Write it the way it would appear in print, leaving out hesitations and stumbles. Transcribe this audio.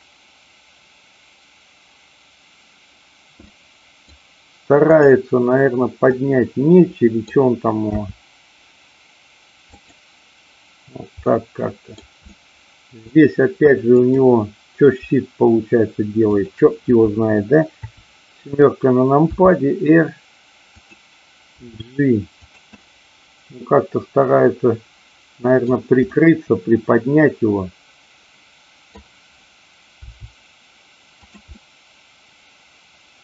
Старается, наверное, поднять меч или что он там. Вот так как-то. Здесь опять же у него что щит получается делает. Черт его знает, да? Семерка на нампаде. R. G. Ну как-то старается, наверное, прикрыться, приподнять его.